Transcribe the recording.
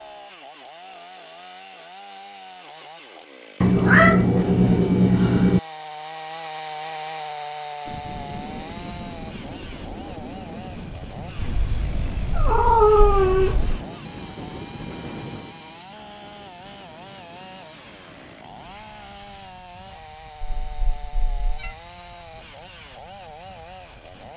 (no speech)